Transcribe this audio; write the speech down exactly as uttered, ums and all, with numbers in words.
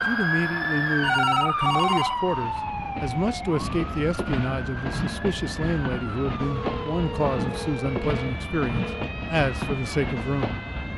Jude immediately moved into more commodious quarters, as much to escape the espionage of the suspicious landlady who had been one cause of Sue's unpleasant experience, as for the sake of room.